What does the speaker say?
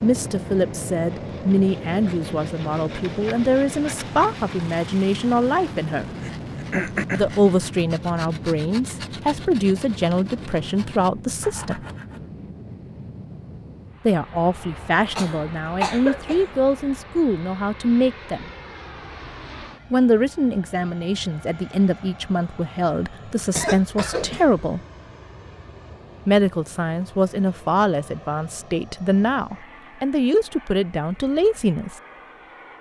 Mr. Phillips said Minnie Andrews was a model pupil and there isn't a spark of imagination or life in her. The overstrain upon our brains has produced a general depression throughout the system. They are awfully fashionable now and only 3 girls in school know how to make them. When the written examinations at the end of each month were held, the suspense was terrible. Medical science was in a far less advanced state than now, and they used to put it down to laziness.